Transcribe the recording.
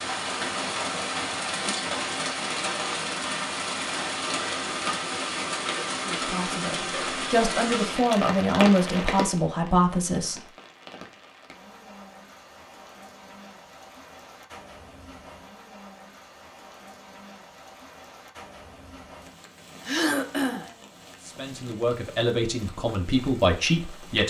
Just under the form of an almost impossible hypothesis. Spent in the work of elevating common people by cheap, yet